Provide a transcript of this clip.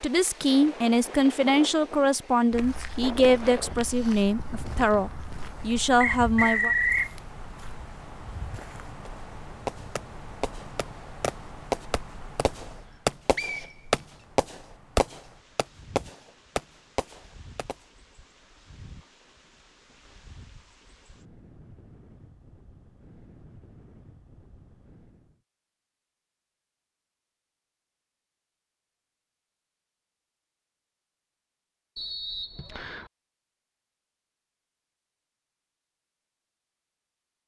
To this king and his confidential correspondence, he gave the expressive name of Tharo. You shall have my wife.